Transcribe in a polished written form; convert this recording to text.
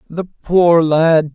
The poor lad